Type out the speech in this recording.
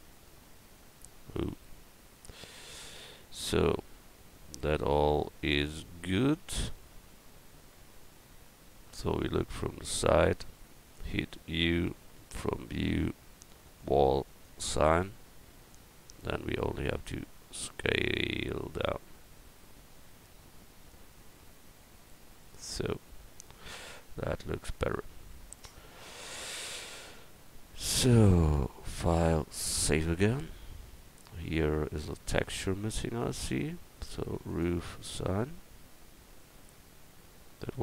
So that all is good. So we look from the side, hit U, from view, wall, sign. Then we only have to scale down. So that looks better. So file, save again. Here is a texture missing, I see. So roof sign.